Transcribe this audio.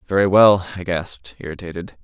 "Very well," I gasped, irritated.